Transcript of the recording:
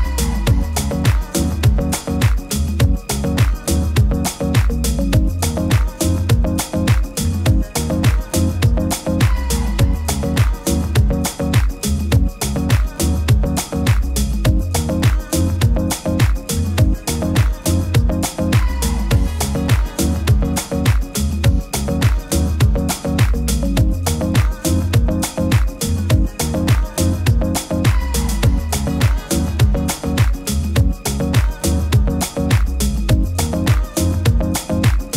(no speech)